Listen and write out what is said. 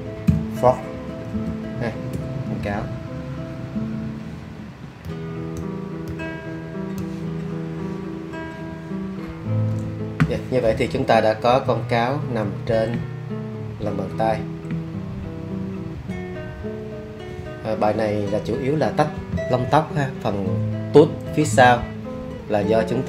Phó này, quảng cáo. Như vậy thì chúng ta đã có con cáo nằm trên lòng bàn tay. Bài này là chủ yếu là tách lông tóc ha, phần tút phía sau là do chúng